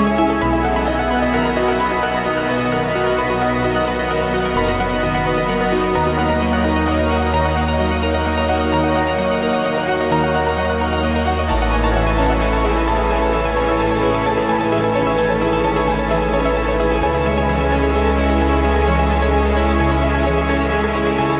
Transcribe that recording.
(no speech)